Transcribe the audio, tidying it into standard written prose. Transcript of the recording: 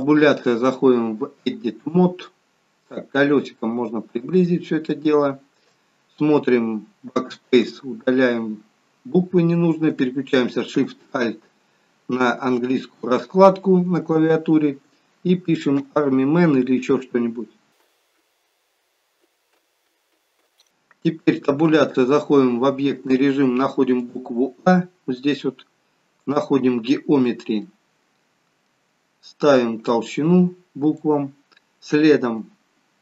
Табуляция, заходим в Edit Mode. Так, колесиком можно приблизить все это дело. Смотрим Backspace, удаляем буквы ненужные, переключаемся Shift-Alt на английскую раскладку на клавиатуре и пишем Army Man или еще что-нибудь. Теперь табуляция, заходим в объектный режим, находим букву А, вот здесь вот находим Geometry, ставим толщину буквам, следом